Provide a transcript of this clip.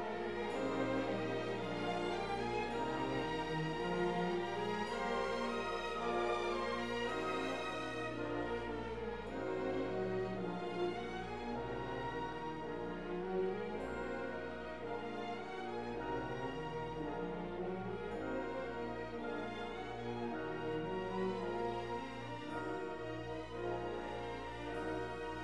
(no speech)